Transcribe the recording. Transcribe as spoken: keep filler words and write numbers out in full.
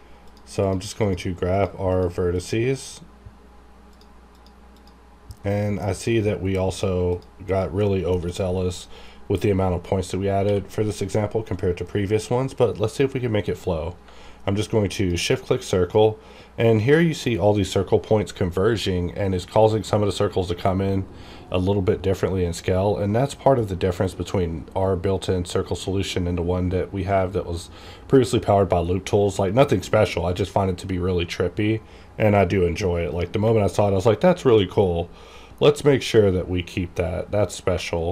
So I'm just going to grab our vertices, and I see that we also got really overzealous with the amount of points that we added for this example compared to previous ones, but let's see if we can make it flow. I'm just going to shift click circle, and here you see all these circle points converging, and is causing some of the circles to come in a little bit differently in scale, and that's part of the difference between our built-in circle solution and the one that we have that was previously powered by Loop Tools. Like, nothing special, I just find it to be really trippy, and I do enjoy it. Like, the moment I saw it, I was like, that's really cool. Let's make sure that we keep that. That's special.